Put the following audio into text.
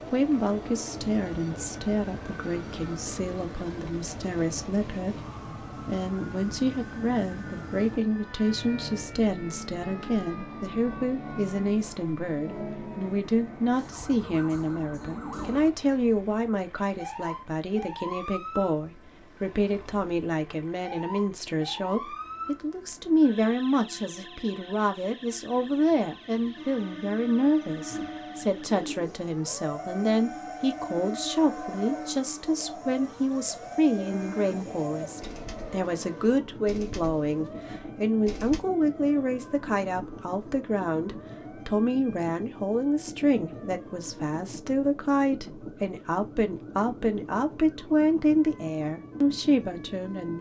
When Vulcan stared and stared at the great king's seal upon the mysterious liquid, and when she had read the brave invitation she stared and stared again. The hoopoe is an eastern bird, and we do not see him in America. "Can I tell you why my kite is like Buddy, the guinea pig boy?" repeated Tommy like a man in a minstrel show. "It looks to me very much as if Peter Rabbit is over there and feeling very nervous," said Chatterer to himself, and then he called sharply, just as when he was free in the Green Forest. There was a good wind blowing, and when Uncle Wiggily raised the kite up off the ground, Tommy ran holding the string that was fast to the kite, and up and up and up it went in the air. Sheba turned and